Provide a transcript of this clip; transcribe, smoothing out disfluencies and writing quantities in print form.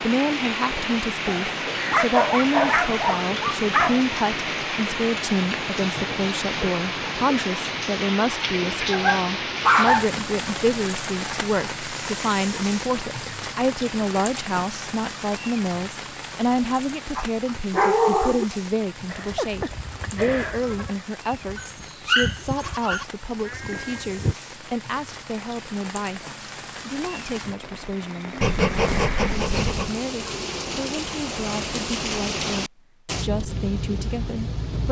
The man had half turned his face so that only his profile showed clean cut and square chin against the close shut door. Conscious that there must be a school law, Margaret went vigorously to work to find and enforce it. "I have taken a large house not far from the mills, and I am having it prepared and painted and put into very comfortable shape." Very early in her efforts she had sought out the public school teachers and asked their help and advice. It did not take much persuasion, however, to persuade Meredith that a winter abroad would be delightful, just they two together.